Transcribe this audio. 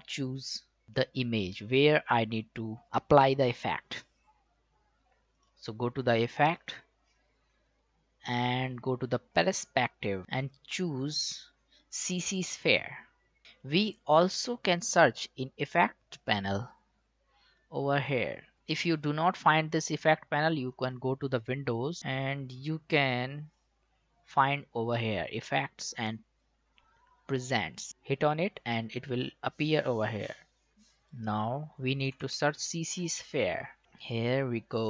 choose the image where I need to apply the effect. So go to the effect and go to the perspective and choose CC sphere. We also can search in effect panel over here. If you do not find this effect panel, you can go to the Windows and you can find over here effects and presents. Hit on it and it will appear over here. Now we need to search CC sphere. Here we go.